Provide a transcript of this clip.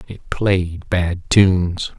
It played bad tunes.